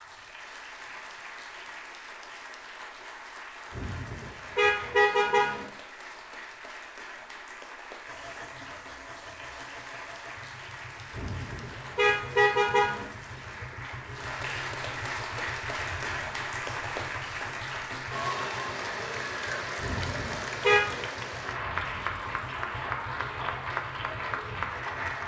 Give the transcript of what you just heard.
(no speech)